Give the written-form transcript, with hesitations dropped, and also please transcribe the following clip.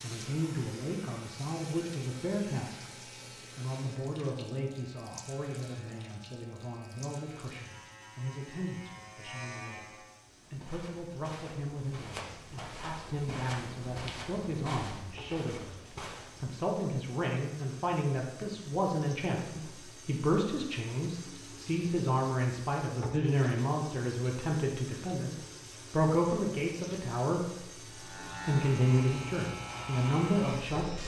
and he came to a lake on the side of which was a fair castle, and on the border of the lake he saw a hoary-headed man sitting upon a velvet cushion, and his attendants were fishing in the lake. And Percival thrust at him with his axe, and cast him down so that he struck his arm and shoulder. Consulting his ring, and finding that this was an enchantment, he burst his chains, seized his armor in spite of the visionary monsters who attempted to defend it, broke open the gates of the tower, and continued his journey. And a number of sharp